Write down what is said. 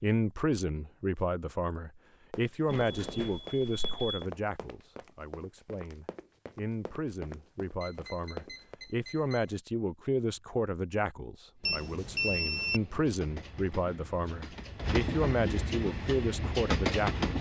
"In prison," replied the farmer. "If your majesty will clear this court of the jackals, I will explain." "In prison," replied the farmer. "If your majesty will clear this court of the jackals, I will explain." "In prison," replied the farmer. "If your majesty will clear this court of the jackals,